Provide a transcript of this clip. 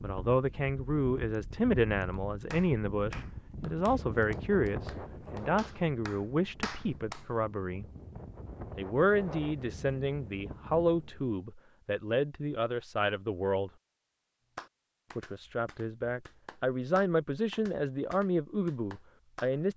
But although the kangaroo is as timid an animal as any in the bush, it is also very curious, and Dot's kangaroo wished to peep at the corroboree. They were indeed descending the hollow tube that led to the other side of the world. Butch was strapped to his back. "I resign my position as the army of Ugabu. I enlist